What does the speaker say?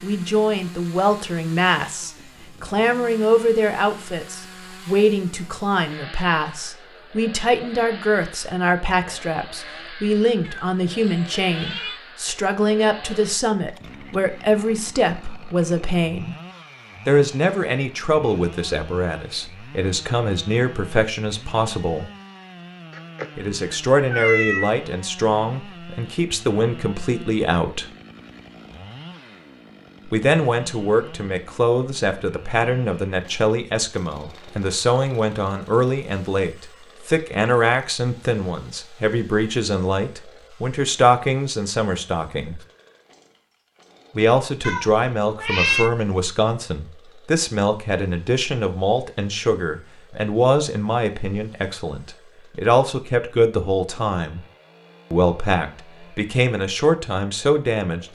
We joined the weltering mass, clambering over their outfits, waiting to climb the pass. We tightened our girths and our pack straps. We linked on the human chain, struggling up to the summit where every step was a pain. There is never any trouble with this apparatus. It has come as near perfection as possible. It is extraordinarily light and strong and keeps the wind completely out. We then went to work to make clothes after the pattern of the Netchelli Eskimo, and the sewing went on early and late. Thick anoraks and thin ones, heavy breeches and light, winter stockings and summer stockings. We also took dry milk from a firm in Wisconsin. This milk had an addition of malt and sugar, and was, in my opinion, excellent. It also kept good the whole time. Well packed, became in a short time so damaged